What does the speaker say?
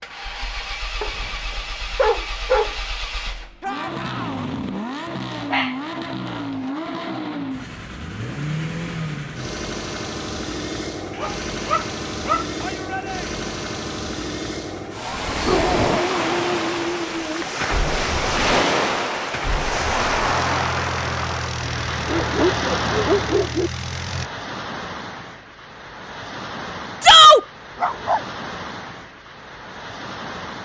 (no speech)